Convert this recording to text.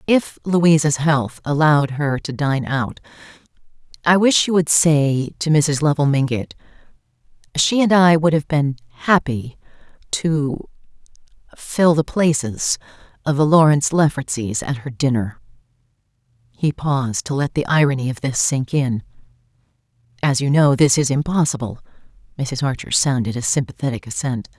If Louisa's health allowed her to dine out, I wish you would say to Mrs. Lovell Mingott, she and I would have been happy to fill the places of the Lawrence Leffertses at her dinner. He paused to let the irony of this sink in. As you know, this is impossible. Mrs. Archer sounded a sympathetic assent.